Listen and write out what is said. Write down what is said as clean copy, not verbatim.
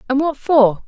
And what for?